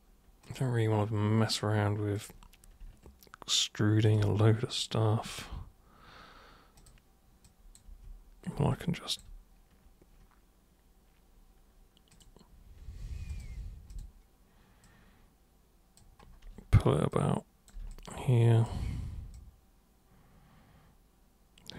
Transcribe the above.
I don't really want to mess around with extruding a load of stuff. Well, I can just pull it about here.